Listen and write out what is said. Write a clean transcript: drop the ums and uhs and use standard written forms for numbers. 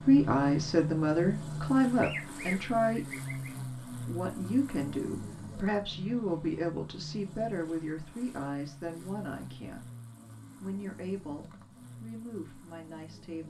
"Three Eyes," said the mother, "climb up and try what you can do. Perhaps you will be able to see better with your 3 eyes than 1 eye can. When you're able, remove my nice table."